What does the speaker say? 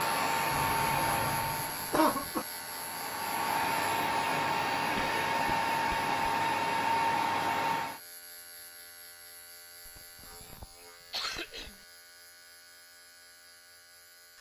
(no speech)